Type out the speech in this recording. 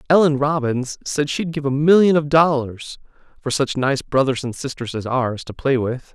Ellen Robbins said she'd give $1 million for such nice brothers and sisters as ours to play with.